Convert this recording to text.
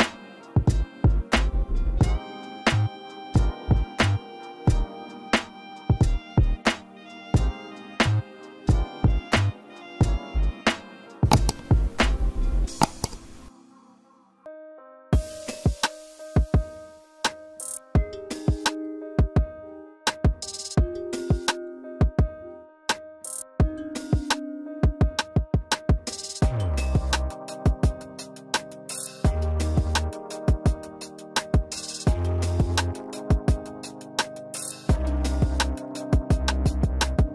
(no speech)